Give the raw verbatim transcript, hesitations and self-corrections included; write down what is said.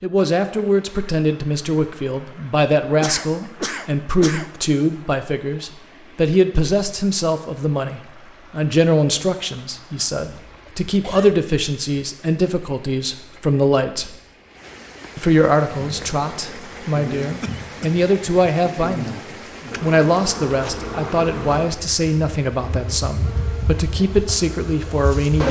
It was afterwards pretended to Mister Wickfield by that rascal, and proved too by figures, that he had possessed himself of the money, on general instructions, he said, to keep other deficiencies and difficulties from the light. For your articles, Trot, my dear, and the other two I have by me. When I lost the rest, I thought it wise to say nothing about that sum, but to keep it secretly for a rainy day.